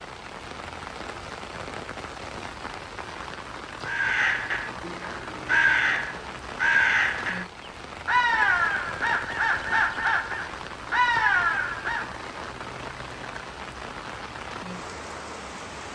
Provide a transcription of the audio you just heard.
(no speech)